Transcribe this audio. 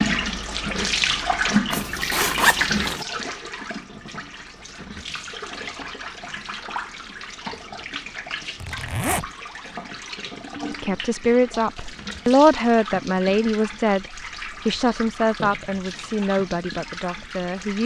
Kept his spirits up. The Lord heard that my lady was dead. He shut himself up and would see nobody but the doctor, who